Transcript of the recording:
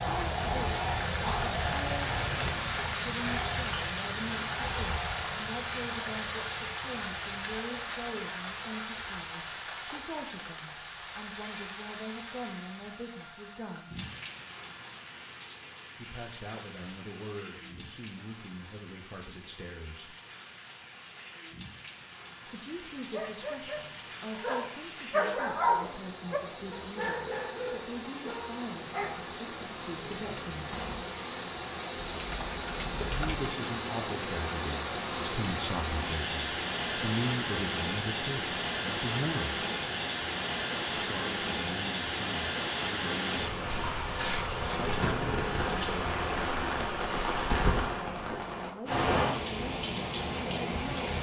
Sitting in style, riding majestically, and her cage against which the storms seemed lurid gold in the sunset clouds, she thought of them, and wondered where they had gone when their business was done. He passed out without another word, and was soon walking the heavily carpeted stairs. The duties of discretion are so sensibly felt by persons of good breeding, that they do not violate them except through forgetfulness. But to you this is an awful tragedy, this coming softly breaking. To me it is another case, much as yours. Charlotte is a lonely sun, you a lonely heart. A sight like this breaks a soul. I, for my part, have no fear,